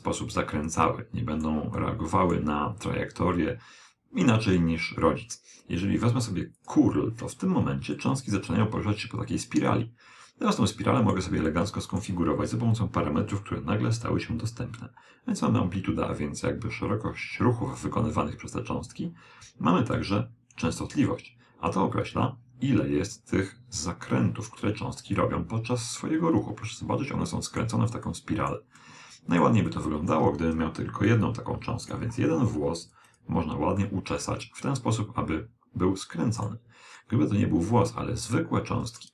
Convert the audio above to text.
sposób zakręcały, nie będą reagowały na trajektorię inaczej niż rodzic. Jeżeli wezmę sobie curl, to w tym momencie cząstki zaczynają poruszać się po takiej spirali. Teraz tą spiralę mogę sobie elegancko skonfigurować za pomocą parametrów, które nagle stały się dostępne. Więc mamy amplitudę, a więc jakby szerokość ruchów wykonywanych przez te cząstki. Mamy także częstotliwość, a to określa, ile jest tych zakrętów, które cząstki robią podczas swojego ruchu. Proszę zobaczyć, one są skręcone w taką spiralę. Najładniej by to wyglądało, gdybym miał tylko jedną taką cząstkę, więc jeden włos można ładnie uczesać w ten sposób, aby był skręcony. Gdyby to nie był włos, ale zwykłe cząstki,